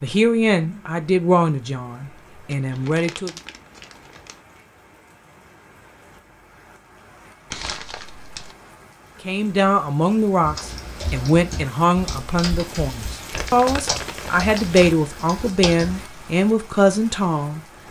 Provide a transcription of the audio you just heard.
But herein I did wrong to John, and am ready to... came down among the rocks and went and hung upon the corners. Because I had debated with Uncle Ben and with Cousin Tom